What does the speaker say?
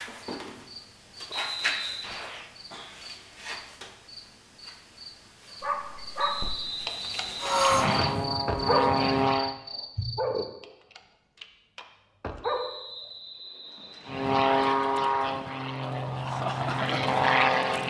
(no speech)